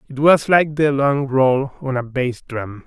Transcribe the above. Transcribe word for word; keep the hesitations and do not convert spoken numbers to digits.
It was like the long roll on a bass drum.